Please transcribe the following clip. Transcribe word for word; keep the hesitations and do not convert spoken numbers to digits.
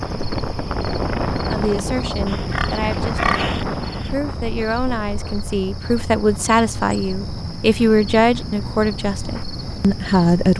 of the assertion that I have just made. Proof that your own eyes can see, proof that would satisfy you if you were judged in a court of justice. Had a